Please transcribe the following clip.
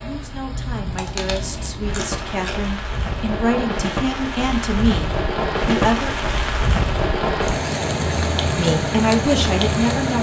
Lose no time, my dearest, sweetest Catherine, in writing to him and to me, whoever me, and I wish I had never known